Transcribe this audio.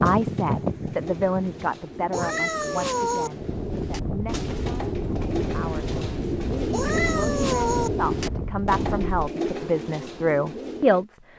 I said that the villain has got the better of us once again, but that next time will be our turn. Even William Grant himself had to come back from hell to put business through. Fields